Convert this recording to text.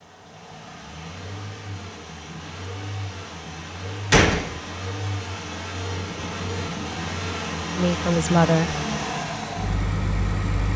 Me from his mother.